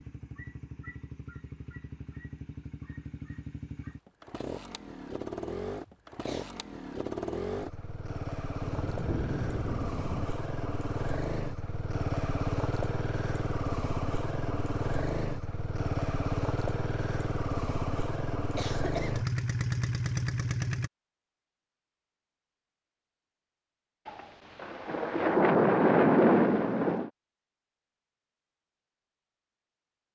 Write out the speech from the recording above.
(no speech)